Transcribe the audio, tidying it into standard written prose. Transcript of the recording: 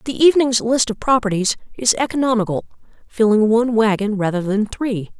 The evening's list of properties is economical, filling one wagon rather than 3.